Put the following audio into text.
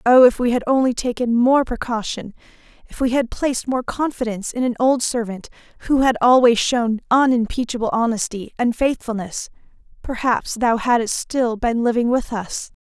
Oh, if we had only taken more precaution, if we had placed more confidence in an old servant who had always shown unimpeachable honesty and faithfulness, perhaps thou hadst still been living with us.